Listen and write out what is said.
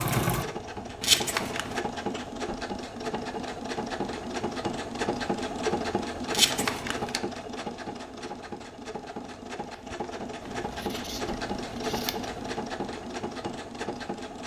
(no speech)